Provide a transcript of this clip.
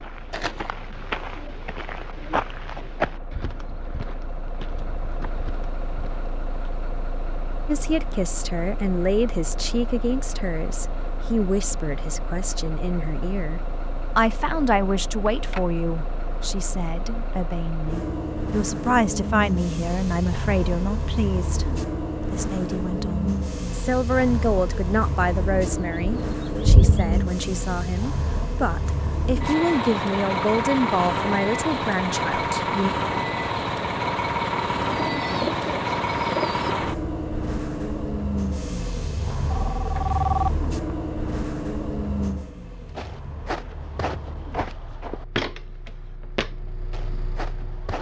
As he had kissed her and laid his cheek against hers, he whispered his question in her ear. "I found I wished to wait for you," she said, obeying me. "You're surprised to find me here, and I'm afraid you're not pleased," this lady went on. "Silver and gold could not buy the rosemary," she said when she saw him. "But if you will give me your golden ball for my little grandchild,